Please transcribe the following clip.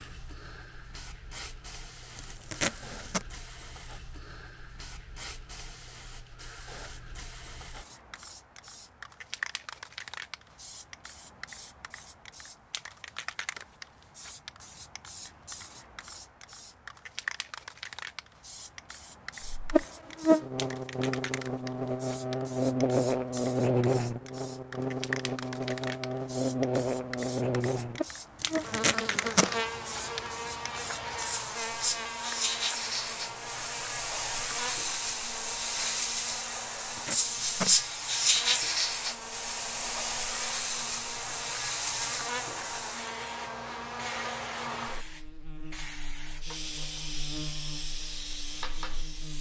(no speech)